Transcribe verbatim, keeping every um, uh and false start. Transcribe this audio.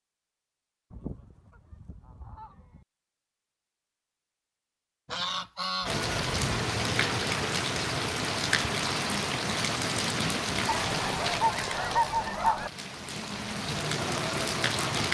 (no speech)